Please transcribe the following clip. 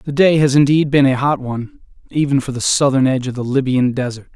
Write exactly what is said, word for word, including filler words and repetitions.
The day has indeed been a hot one, even for the southern edge of the Libyan desert.